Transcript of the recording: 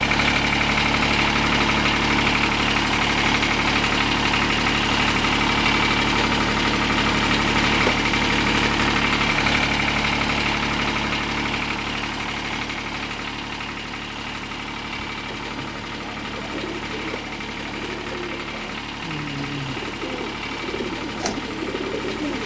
(no speech)